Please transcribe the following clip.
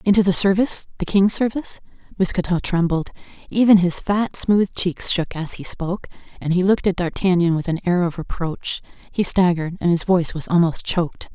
"Into the service? The king's service?" Mousqueton trembled. Even his fat, smooth cheeks shook as he spoke, and he looked at D'Artagnan with an air of reproach. He staggered, and his voice was almost choked.